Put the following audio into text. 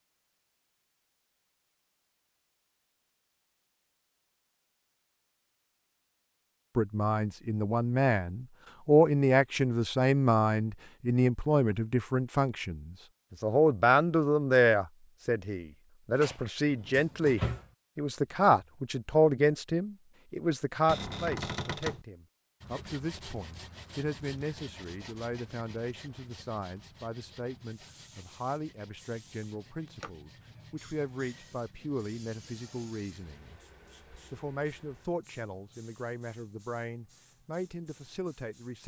separate minds in the one man, or in the action of the same mind in the employment of different functions. "There's a whole band of them there," said he. "Let us proceed gently." It was the cart which had told against him. It was the cart's place to protect him. Up to this point it has been necessary to lay the foundations of the science by the statement of highly abstract general principles which we have reached by purely metaphysical reasoning. The formation of thought channels in the grey matter of the brain may tend to facilitate the reception